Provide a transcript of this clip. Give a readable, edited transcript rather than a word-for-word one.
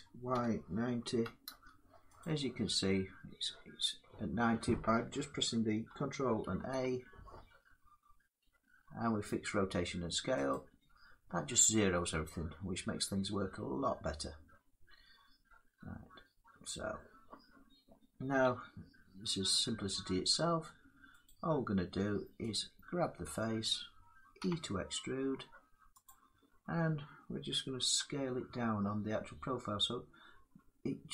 Y90. As you can see, it's at 90 by just pressing the Control and A, and we fix rotation and scale. That just zeroes everything, which makes things work a lot better. Right. So now this is simplicity itself. All we're going to do is grab the face, E to extrude, and we're just going to scale it down on the actual profile so it